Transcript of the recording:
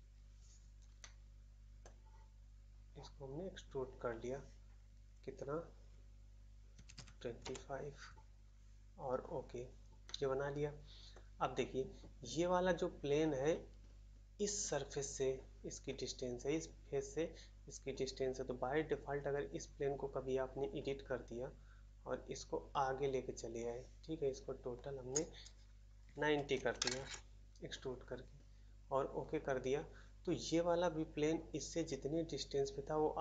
इसको हमने एक्सट्रूड कर लिया, कितना 25 और ओके, ये बना लिया। अब देखिए ये वाला जो प्लेन है इस सरफेस से इसकी डिस्टेंस है, इस फेस से इसकी डिस्टेंस है, तो बाय डिफ़ॉल्ट अगर इस प्लेन को कभी आपने एडिट कर दिया और इसको आगे लेके चले आए, ठीक है, इसको टोटल हमने 90 कर दिया एक्सट्रूड करके और ओके कर दिया, तो ये वाला भी प्लेन इससे जितने डिस्टेंस पे था वो